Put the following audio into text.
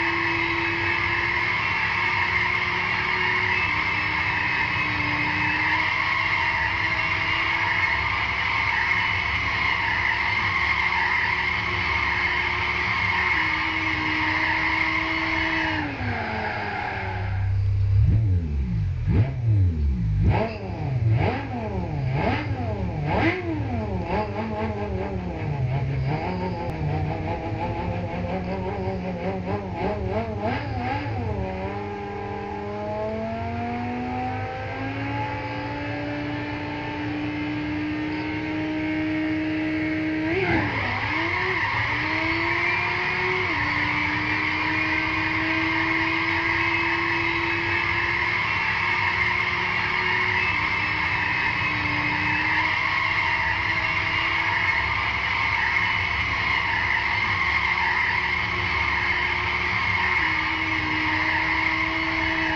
(no speech)